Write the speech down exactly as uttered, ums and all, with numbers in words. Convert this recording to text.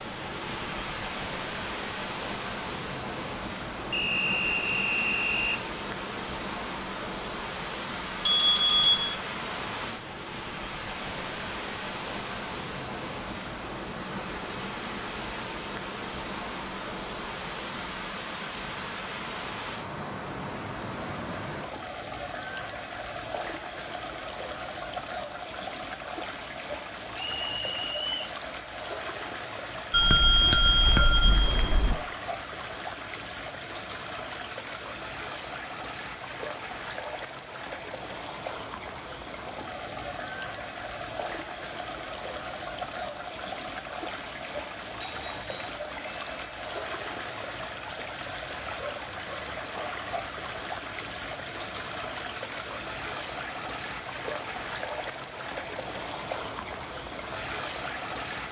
(no speech)